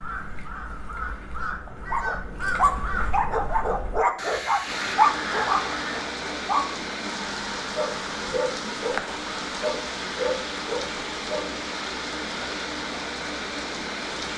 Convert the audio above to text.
(no speech)